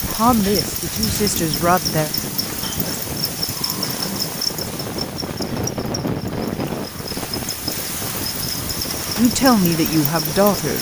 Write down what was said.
Upon this, the two sisters rubbed their You tell me that you have daughters.